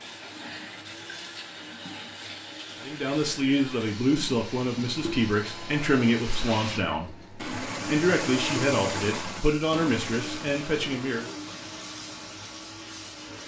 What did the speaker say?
Laying down the sleeves of a blue silk one of Mrs. Keebrick's and trimming it with swan's down. And directly she had altered it, put it on her mistress, and fetching a mirror,